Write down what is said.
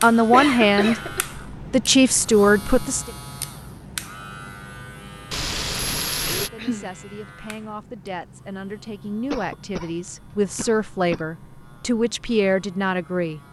On the one hand, the chief steward put the necessity of paying off the debts and undertaking new activities with serf labor, to which Pierre did not agree.